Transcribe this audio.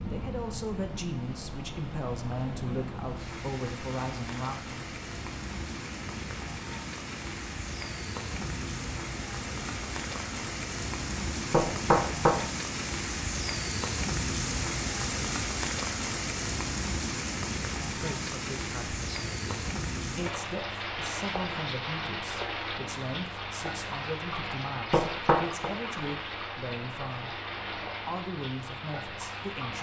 They had also that genius which impels man to look out over the horizon around him. Traits of this atmosphere. Its depth is several hundred meters, its length 650 miles, its average width very far. Are the ruins of Memphis, the ancient